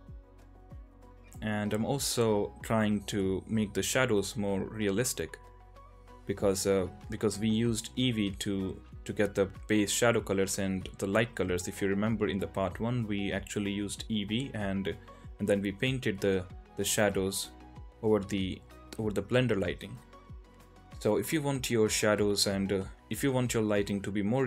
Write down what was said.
And I'm also trying to make the shadows more realistic, because we used Eevee to get the base shadow colors and the light colors. If you remember, in the part 1 we actually used Eevee and then we painted the shadows over the Blender lighting. So if you want your shadows and if you want your lighting to be more